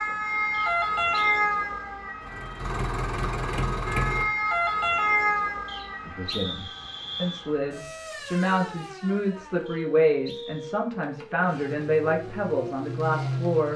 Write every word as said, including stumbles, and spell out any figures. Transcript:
And slid, surmounted smooth, slippery ways, and sometimes foundered and lay like pebbles on the glass floor.